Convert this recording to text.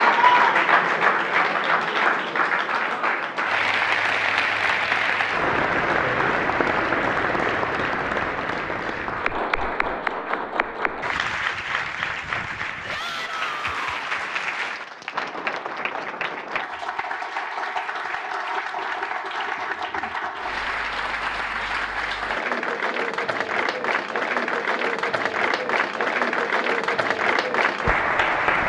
(no speech)